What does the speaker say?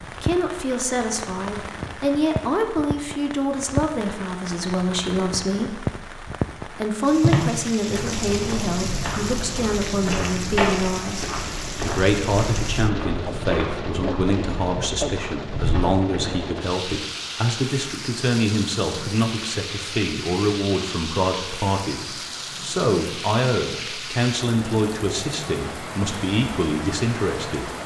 cannot feel satisfied, and yet I believe few daughters love their fathers as well as she loves me. And fondly pressing the little hand he held, he looks down upon her with beaming eyes. The great-hearted champion of faith was unwilling to harbour suspicion as long as he could help it. As the district attorney himself could not accept a fee or reward from private parties, so I urge counsel employed to assist him must be equally disinterested.